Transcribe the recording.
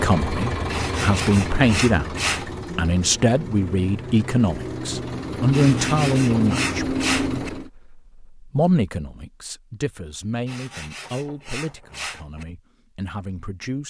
economy has been painted out, and instead we read economics under entirely new management. Modern economics differs mainly from old political economy in having produced